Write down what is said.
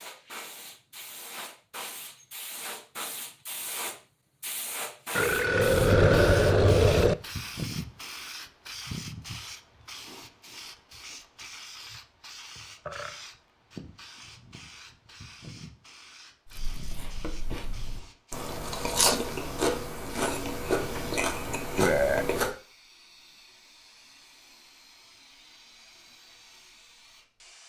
(no speech)